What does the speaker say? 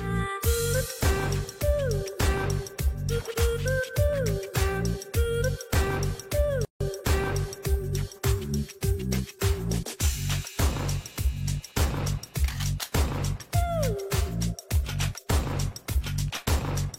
(no speech)